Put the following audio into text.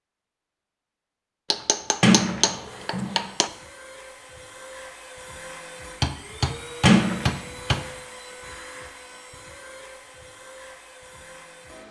(no speech)